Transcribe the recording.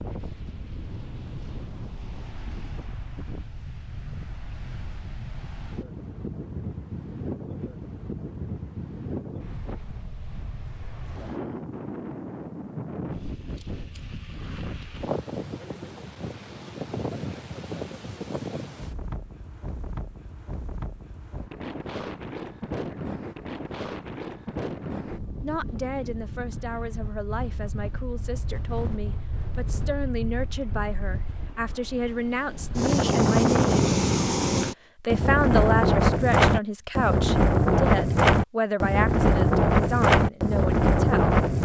Not dead in the first hours of her life, as my cruel sister told me, but sternly nurtured by her, after she had renounced me and my name. They found the latter stretched on his couch, dead, whether by accident or design, no one can tell.